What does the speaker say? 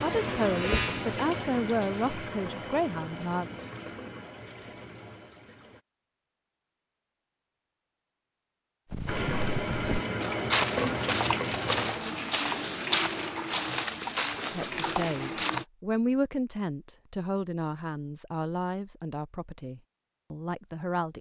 Others hold that as there were a rough coat of greyhounds about days, when we were content to hold in our hands our lives and our property, like the heraldic